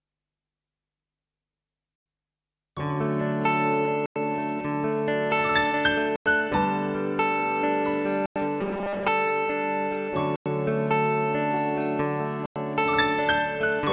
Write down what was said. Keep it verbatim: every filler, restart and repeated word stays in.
(no speech)